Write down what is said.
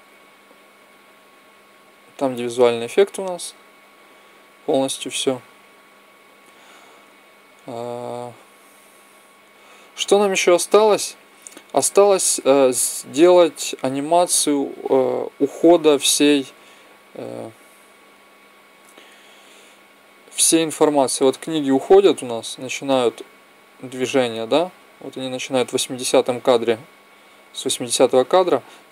Там, где визуальный эффект у нас. Полностью все. Что нам еще осталось? Осталось сделать анимацию ухода всей информации. Вот книги уходят у нас, начинают движение, да? Вот они начинают в 80-м кадре, с 80-го кадра.